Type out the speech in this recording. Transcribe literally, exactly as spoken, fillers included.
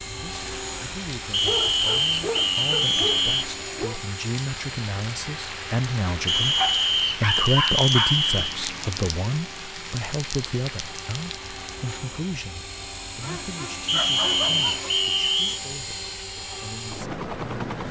all the complex, both in geometric analysis and in algebra, and correct all the defects of the one by help of the other. Now, in conclusion, the method which teaches students the true order and in